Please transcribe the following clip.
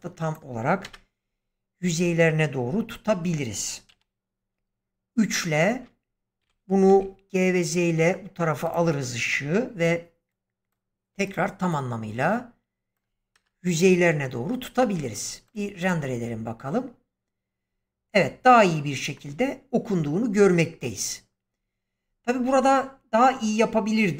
da tam olarak yüzeylerine doğru tutabiliriz. 3 ile bunu G ve Z ile bu tarafa alırız ışığı ve tekrar tam anlamıyla yüzeylerine doğru tutabiliriz. Bir render edelim bakalım. Evet, daha iyi bir şekilde okunduğunu görmekteyiz. Tabi burada daha iyi yapabilirdik.